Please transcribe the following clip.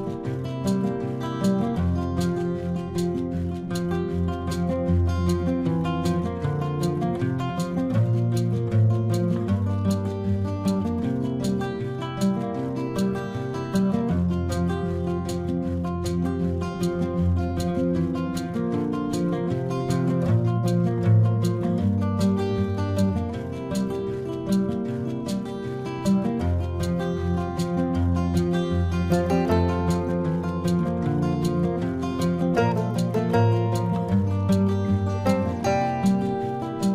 (no speech)